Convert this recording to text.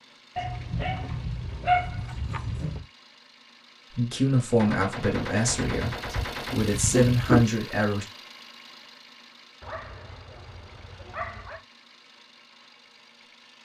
In cuneiform alphabet of Assyria, with its 700 arrows.